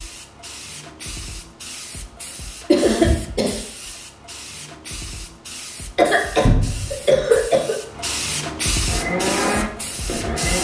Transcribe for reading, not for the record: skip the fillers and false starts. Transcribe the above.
(no speech)